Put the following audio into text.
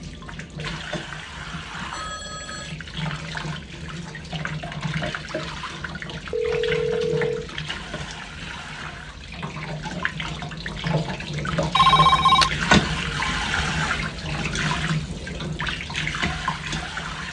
(no speech)